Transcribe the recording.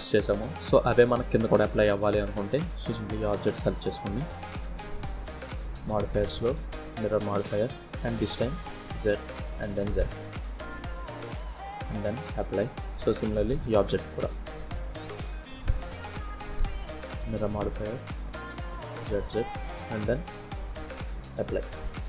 చేసాము. సో అవే మనకి కింద కూడా అప్లై అవ్వాలి అనుకుంటే సో సింపుల్గా ఆబ్జెక్ట్ సెలెక్ట్ చేసుకోండి, మాడిఫైయర్స్లో mirror modifier and this time Z and then Z and then apply. So similarly ఈ ఆబ్జెక్ట్ కూడా mirror modifier ZZ and then apply.